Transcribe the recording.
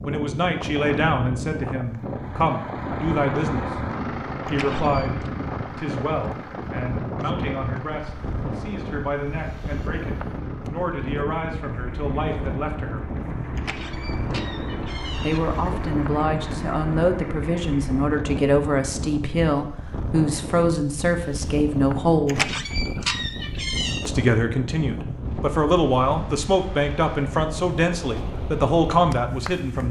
When it was night, she lay down and said to him, "Come, do thy business." He replied, "'Tis well," and, mounting on her breast, seized her by the neck and brake it, nor did he arise from her till life had left her. They were often obliged to unload the provisions in order to get over a steep hill whose frozen surface gave no hold. Together continued, but for a little while the smoke banked up in front so densely that the whole combat was hidden from